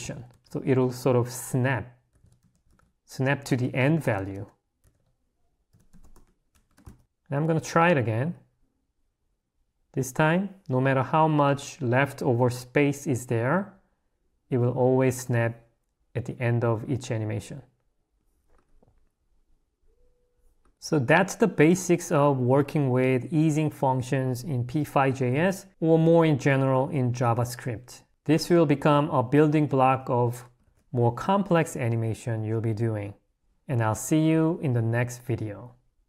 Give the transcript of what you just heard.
So it'll sort of snap to the end value. And I'm going to try it again. This time, no matter how much leftover space is there, it will always snap at the end of each animation. So that's the basics of working with easing functions in P5.js, or more in general in JavaScript. This will become a building block of more complex animation you'll be doing. And I'll see you in the next video.